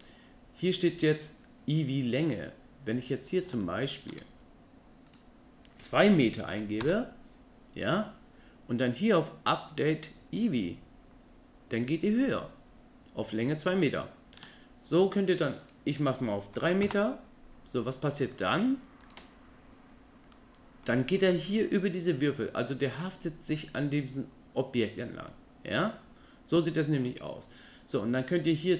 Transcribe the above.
Hier steht jetzt I wie Länge. Wenn ich jetzt hier zum Beispiel 2 Meter eingebe, ja, und dann hier auf Update Eevee, dann geht ihr höher. Auf Länge 2 Meter. So könnt ihr dann, ich mache mal auf 3 Meter. So, was passiert dann? Dann geht er hier über diese Würfel. Also der haftet sich an diesem Objekt entlang. Ja? So sieht das nämlich aus. So, und dann könnt ihr hier